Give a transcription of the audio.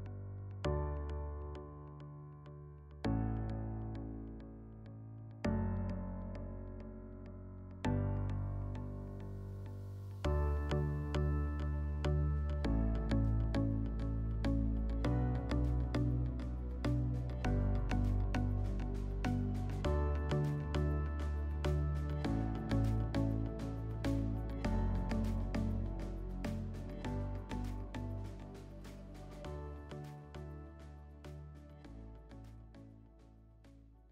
(no speech)